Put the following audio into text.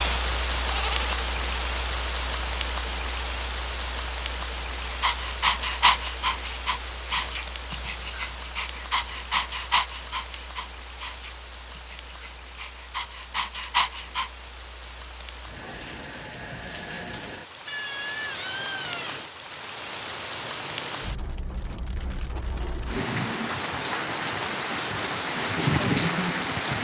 (no speech)